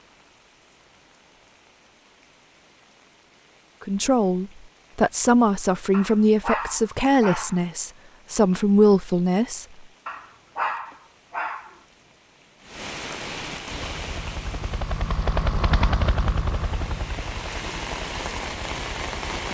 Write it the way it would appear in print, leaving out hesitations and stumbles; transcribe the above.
Control. That some are suffering from the effects of carelessness, some from willfulness.